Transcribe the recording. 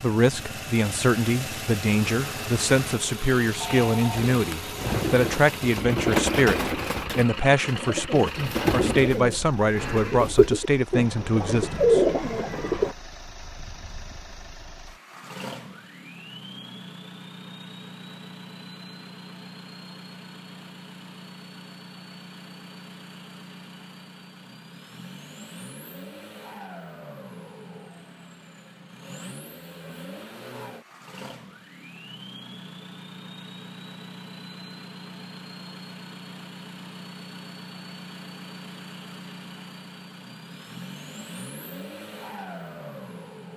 The risk, the uncertainty, the danger, the sense of superior skill and ingenuity that attract the adventurous spirit and the passion for sport are stated by some writers to have brought such a state of things into existence.